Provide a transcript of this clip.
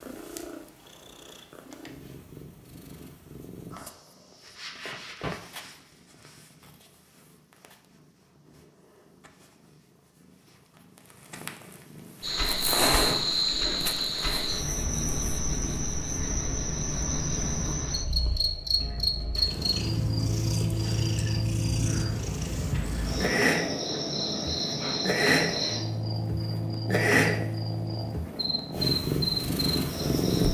(no speech)